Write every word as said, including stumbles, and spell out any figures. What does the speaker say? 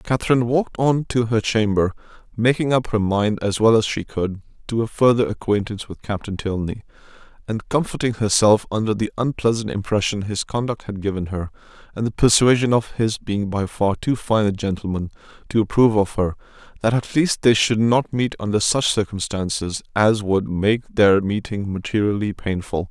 Catherine walked on to her chamber, making up her mind as well as she could to a further acquaintance with Captain Tilney, and comforting herself under the unpleasant impression his conduct had given her, and the persuasion of his being by far too fine a gentleman to approve of her, that at least they should not meet under such circumstances as would make their meeting materially painful.